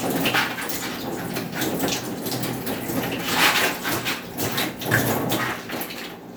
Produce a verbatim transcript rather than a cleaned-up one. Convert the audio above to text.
(no speech)